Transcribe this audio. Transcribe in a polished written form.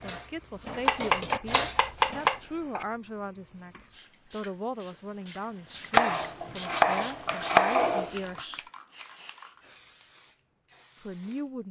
When Kit was safely on the pier, Cat threw her arms around his neck, though the water was running down in streams from his hair and eyes and ears. For a new wooden